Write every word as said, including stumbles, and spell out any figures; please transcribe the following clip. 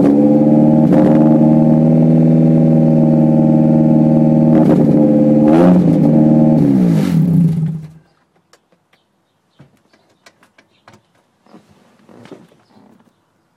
(no speech)